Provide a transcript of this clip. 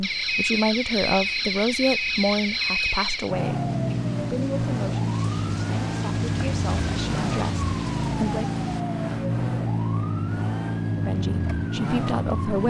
which reminded her of the roseate morn hath passed away. Then with emotion, she sang softly to herself as she undressed, and like Benji, she peeped out of her window.